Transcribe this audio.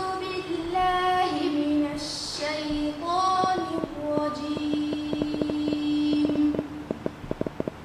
(no speech)